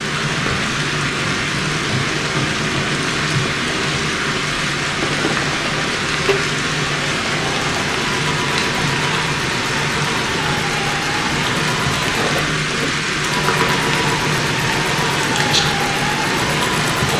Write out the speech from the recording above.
(no speech)